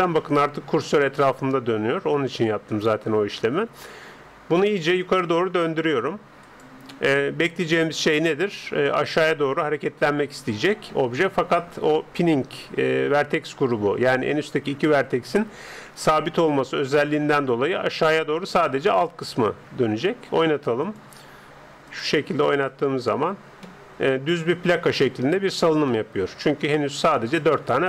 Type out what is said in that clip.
Bakın artık kursör etrafımda dönüyor. Onun için yaptım zaten o işlemi. Bunu iyice yukarı doğru döndürüyorum. Bekleyeceğimiz şey nedir? Aşağıya doğru hareketlenmek isteyecek obje. Fakat o pinning vertex grubu, yani en üstteki iki vertexin sabit olması özelliğinden dolayı aşağıya doğru sadece alt kısmı dönecek. Oynatalım. Şu şekilde oynattığımız zaman düz bir plaka şeklinde bir salınım yapıyor. Çünkü henüz sadece 4 tane